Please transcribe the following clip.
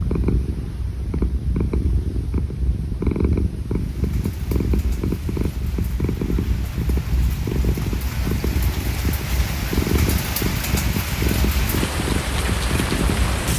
(no speech)